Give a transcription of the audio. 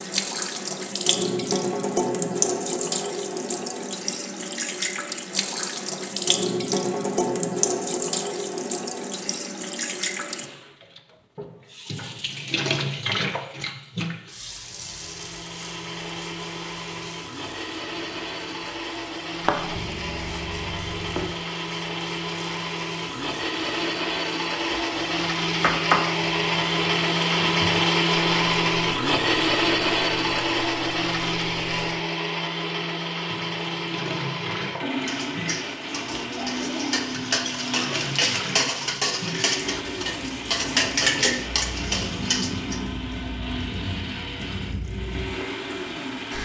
(no speech)